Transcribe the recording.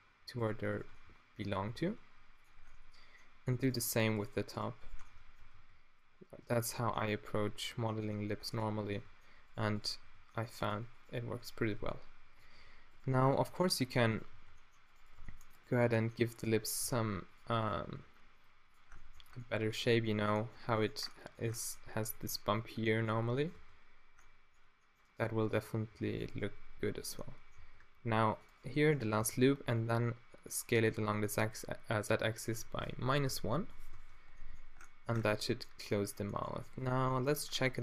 to where they belong to, and do the same with the top. That's how I approach modeling lips normally, and I found it works pretty well. Now, of course, you can go ahead and give the lips some a better shape. You know how it has this bump here normally. That will definitely look good as well. Now here the last loop, and then scale it along the z-axis by -1, and that should close the mouth. Now let's check